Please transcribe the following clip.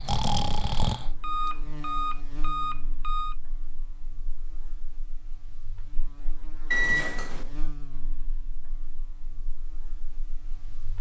(no speech)